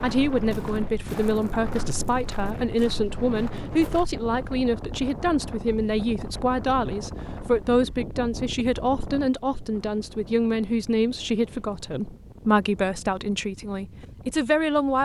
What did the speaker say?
and he would never go and bid for the mill on purpose to spite her, an innocent woman, who thought it likely enough that she had danced with him in their youth at Squire Darley's, for at those big dances she had often and often danced with young men whose names she had forgotten. Maggie burst out entreatingly. "It's a very long while